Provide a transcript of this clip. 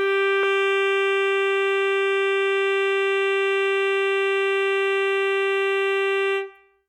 (no speech)